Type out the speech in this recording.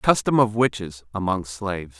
Custom of witches among slaves.